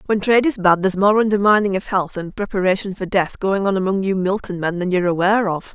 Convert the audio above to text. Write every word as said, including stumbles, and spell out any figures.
When trade is bad, there's more undermining of health and preparation for death going on among you Milton men than you're aware of.